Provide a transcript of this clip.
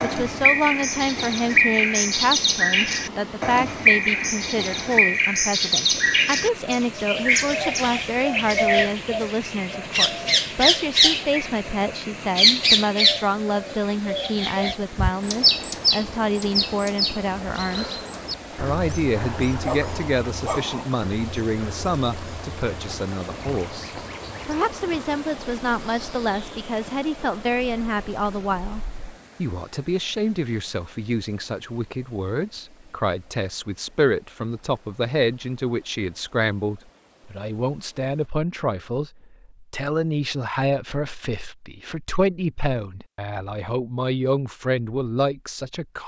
which was so long a time for him to remain past terms that the fact may be considered wholly unprecedented. At this anecdote his lordship laughed very heartily, as did the listeners of course. "Bless your sweet face, my pet," she said, the mother's strong love filling her keen eyes with mildness, as Totty leaned forward and put out her arms. Her idea had been to get together sufficient money during the summer to purchase another horse. Perhaps the resemblance was not much the less because Hetty felt very unhappy all the while. "You ought to be ashamed of yourself for using such wicked words," cried Tess with spirit from the top of the hedge into which she had scrambled. "But I won't stand upon trifles. Tell her he shall hae it for £50, for £20. Well, I hope my young friend will like such a